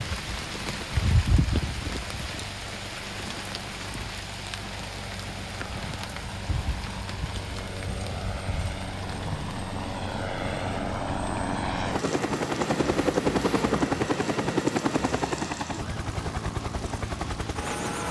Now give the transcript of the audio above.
(no speech)